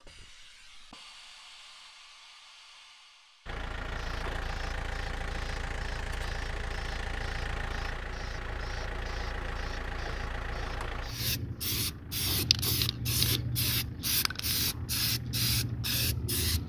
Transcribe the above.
(no speech)